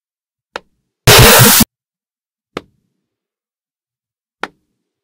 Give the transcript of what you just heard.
(no speech)